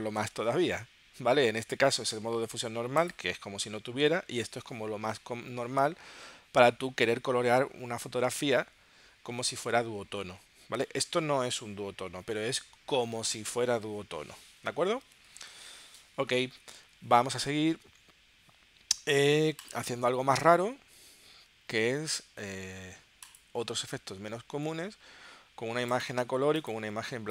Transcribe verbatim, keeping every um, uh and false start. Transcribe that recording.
lo más todavía, ¿vale? En este caso es el modo de fusión normal, que es como si no tuviera, y esto es como lo más normal para tú querer colorear una fotografía como si fuera duotono, ¿vale? Esto no es un duotono, pero es como si fuera duotono, ¿de acuerdo? Ok, vamos a seguir eh, haciendo algo más raro, que es eh, otros efectos menos comunes, con una imagen a color y con una imagen blanca.